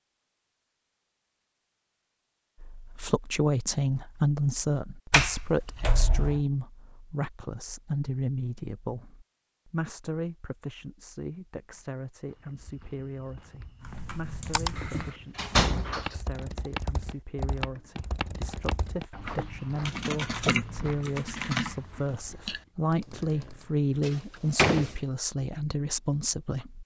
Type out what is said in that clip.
Fluctuating and uncertain, desperate, extreme, reckless and irremediable. Mastery, proficiency, dexterity and superiority. Mastery, proficiency, dexterity and superiority. Destructive, detrimental, deleterious and subversive. Lightly, freely, unscrupulously and irresponsibly.